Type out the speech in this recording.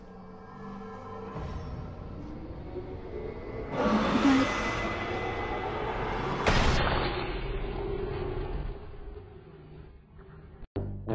(no speech)